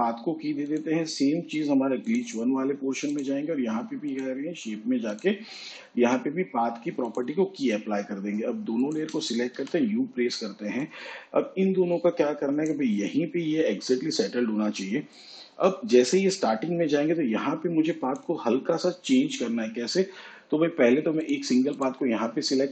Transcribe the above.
बात को की दे देते हैं। सेम चीज हमारे ग्लिच 1 वाले पोर्शन में जाएंगे और यहाँ पे भी कह रहे हैं शेप में जाके यहाँ पे भी पाथ की प्रॉपर्टी को की अप्लाई कर देंगे। अब दोनों लेयर को सिलेक्ट करते हैं, यू प्रेस करते हैं। अब इन दोनों का क्या करना है कि भाई यहीं पे ये एग्जैक्टली सेटल्ड होना चाहिए। अब जैसे ये स्टार्टिंग में जाएंगे तो यहाँ पे मुझे पाथ को हल्का सा चेंज करना है। कैसे? तो भाई पहले तो मैं एक सिंगल पाथ को यहाँ पे सिलेक्ट